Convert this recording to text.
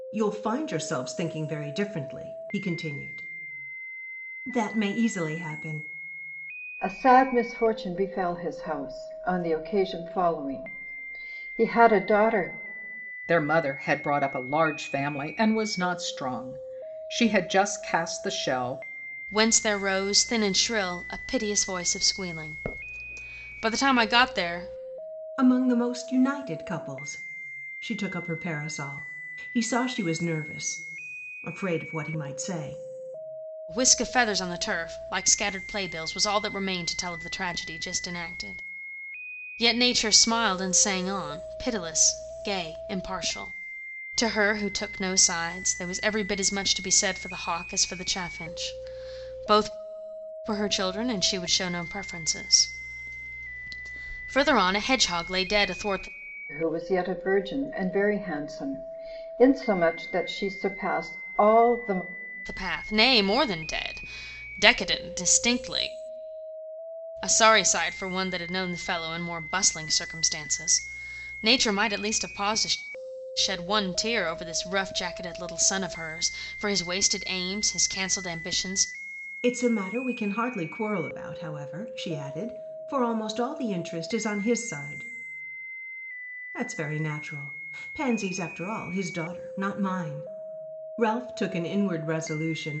You'll find yourselves thinking very differently, he continued. That may easily happen. A sad misfortune befell his house on the occasion following. He had a daughter. Their mother had brought up a large family and was not strong. She had just cast the shell, whence there rose, thin and shrill, a piteous voice of squealing. By the time I got there, among the most united couples. She took up her parasol. He saw she was nervous, afraid of what he might say. A whisk of feathers on the turf, like scattered playbills, was all that remained to tell of the tragedy just enacted. Yet nature smiled and sang on, pitiless, gay, impartial. To her, who took no sides, there was every bit as much to be said for the hawk as for the chaffinch. Both were her children, and she would show no preferences. Further on, a hedgehog lay dead athwart the who was yet a virgin and very handsome, insomuch that she surpassed all the path, nay, more than dead, decadent distinctly. A sorry sight for one that had known the fellow in more bustling circumstances. Nature might at least have paused to shed one tear over this rough-jacketed little son of hers, for his wasted aims, his cancelled ambitions. It's a matter we can hardly quarrel about, however, she added, for almost all the interest is on his side. That's very natural. Pansy's, after all, his daughter, not mine. Ralph took an inward resolution